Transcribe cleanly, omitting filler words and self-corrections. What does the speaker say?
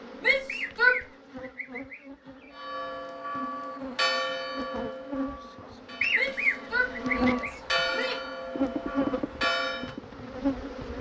Mr. Penis, leave.